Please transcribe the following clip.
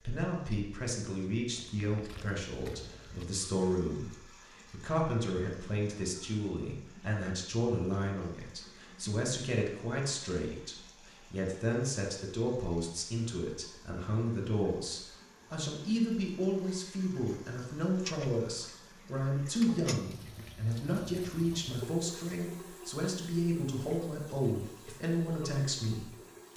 Penelope presently reached the oak threshold of the storeroom. The carpenter had planed this duly and had drawn a line on it, so as to get it quite straight. He had then set the doorposts into it and hung the doors. I shall either be always feeble and have no prowess, or I am too young and have not yet reached my full strength so as to be able to hold my own if anyone attacks me.